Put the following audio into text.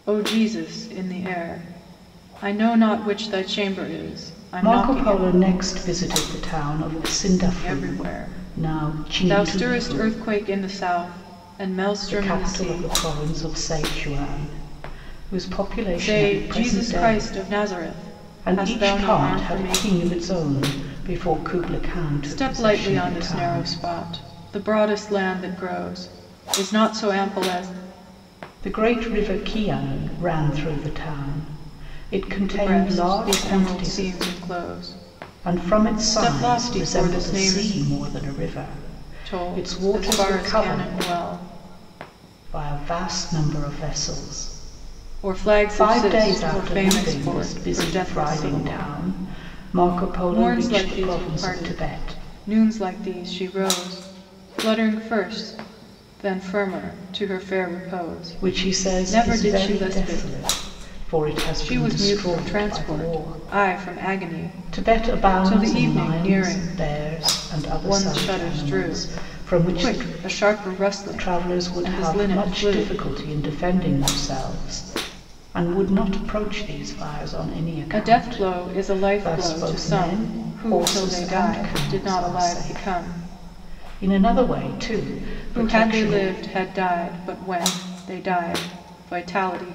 O Jesus, in the air, I know not which thy chamber is. Marco Polo next visited the town of Sindafun, everywhere. Now Thou stirrest earthquake in the south, and maelstrom in the sea. The capital of the province of Sichuan, whose population say, Jesus Christ of Nazareth, and each part had a king of its own before Kublai Khan took Step lightly on this narrow spot. The broadest land that grows is not so ample as... The great river Kiang ran through the town. It contained large quantities of clothes, and from its size resembled a sea more than a river. Its waters were covered by a vast number of vessels. Or flags 5 days after leaving this busy, thriving town, Marco Polo reached the province of Tibet. Noons like these she rose, fluttering first, then firmer to her fair repose, which he says never is did very she thus desolate, for it has been destroyed from transport, by war. Aye, from agony. Tibet abounds till the evening lions, nearing, bears, and other shudders drew, from which a sharper rustling, travellers would have much difficulty in defending themselves, and would not approach these fires on any account. A death blow is a life blow to some who, till they died, did not alive become. In another way, too, who had they lived had died, but when they died, vitality